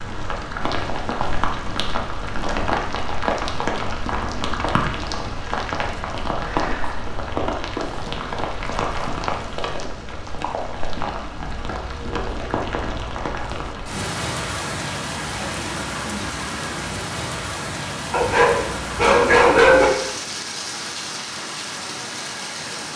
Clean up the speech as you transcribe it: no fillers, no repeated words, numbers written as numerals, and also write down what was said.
(no speech)